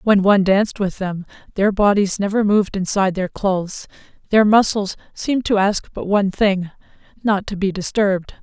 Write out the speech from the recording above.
When one danced with them, their bodies never moved inside their clothes. Their muscles seemed to ask but one thing, not to be disturbed.